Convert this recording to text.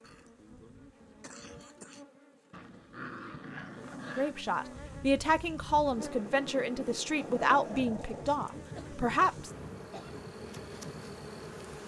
Grape shot. The attacking columns could venture into the street without being picked off. Perhaps